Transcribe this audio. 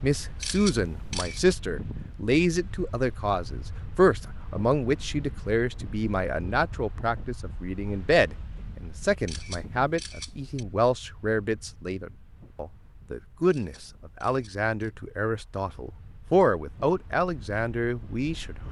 Miss Susan, my sister, lays it to other causes, first, among which she declares to be my unnatural practice of reading in bed, and second, my habit of eating Welsh rarebits late on the goodness of Alexander to Aristotle, for without Alexander we should